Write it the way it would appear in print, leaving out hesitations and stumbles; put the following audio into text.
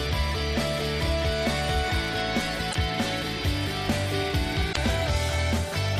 (no speech)